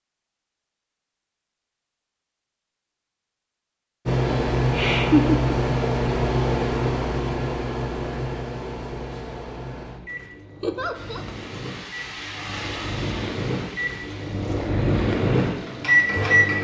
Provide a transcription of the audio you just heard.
(no speech)